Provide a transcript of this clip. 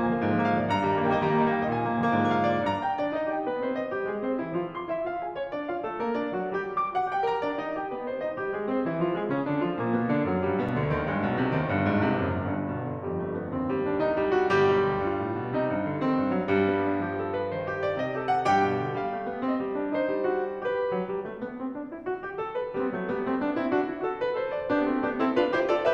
(no speech)